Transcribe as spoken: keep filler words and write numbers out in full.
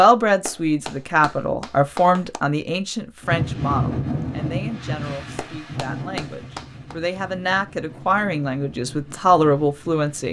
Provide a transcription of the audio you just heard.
Well-bred Swedes of the capital are formed on the ancient French model, and they in general speak that language, for they have a knack at acquiring languages with tolerable fluency.